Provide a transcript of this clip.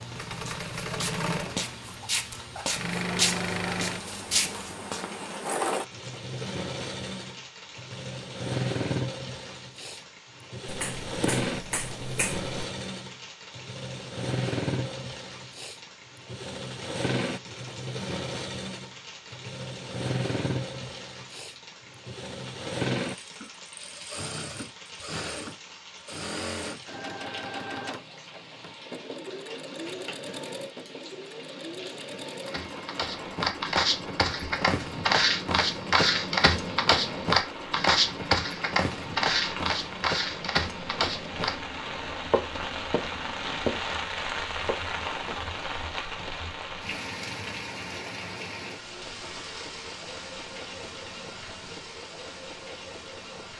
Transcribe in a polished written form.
(no speech)